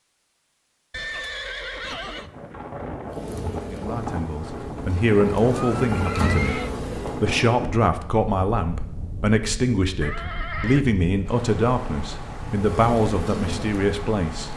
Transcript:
And here an awful thing happened to me. The sharp draft caught my lamp and extinguished it, leaving me in utter darkness in the bowels of that mysterious place.